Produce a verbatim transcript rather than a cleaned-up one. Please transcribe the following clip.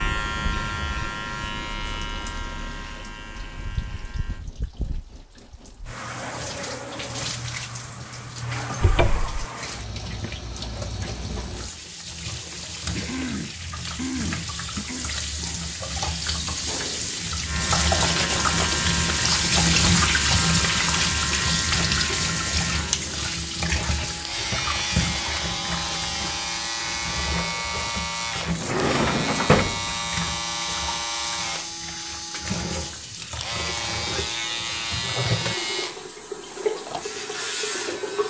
(no speech)